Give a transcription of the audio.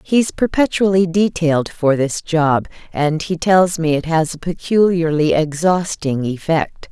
He's perpetually detailed for this job, and he tells me it has a peculiarly exhausting effect.